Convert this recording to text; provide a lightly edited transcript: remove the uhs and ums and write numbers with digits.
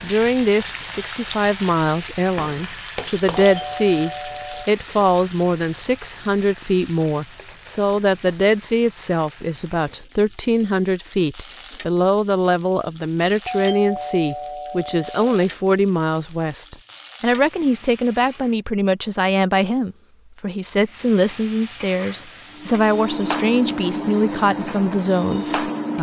During this 65 miles airline to the Dead Sea, it falls more than 600 feet more, so that the Dead Sea itself is about 1,300 feet below the level of the Mediterranean Sea, which is only 40 miles west. And I reckon he's taken aback by me pretty much as I am by him, for he sits and listens and stares, as if I were some strange beast newly caught in some of the zones.